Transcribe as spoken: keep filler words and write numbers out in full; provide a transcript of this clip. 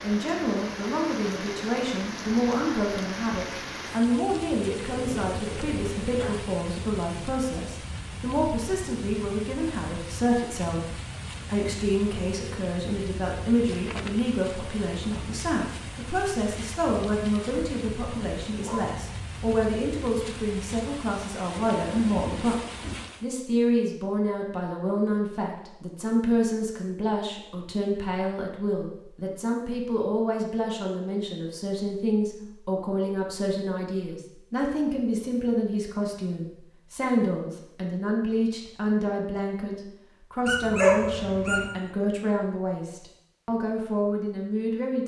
In general, the longer the habituation, the more unbroken the habit, and the more nearly it coincides with previous habitual forms of the life process, the more persistently will the given habit assert itself. An extreme case occurs in the developed imagery of the Negro population of the South. The process is slower where the mobility of the population is less, or where the intervals between the several classes are wider and more abrupt. This theory is borne out by the well-known fact that some persons can blush or turn pale at will, that some people always blush on the mention of certain things or calling up certain ideas. Nothing can be simpler than his costume. Sandals and an unbleached, undyed blanket, crossed over one shoulder and girt round the waist. I'll go forward in a mood very